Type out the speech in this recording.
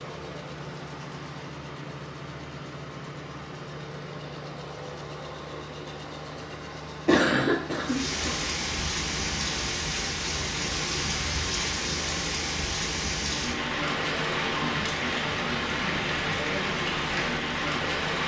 (no speech)